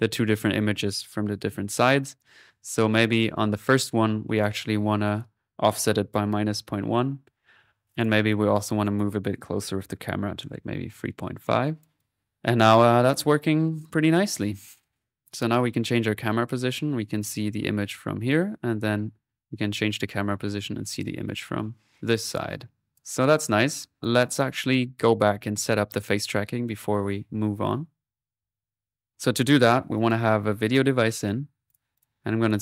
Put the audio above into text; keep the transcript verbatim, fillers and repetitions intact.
the two different images from the different sides. So maybe on the first one, we actually want to offset it by minus zero point one. And maybe we also want to move a bit closer with the camera to like maybe three point five. And now uh, that's working pretty nicely. So now we can change our camera position. We can see the image from here, and then we can change the camera position and see the image from this side. So that's nice. Let's actually go back and set up the face tracking before we move on. So to do that, we want to have a video device in, and I'm going to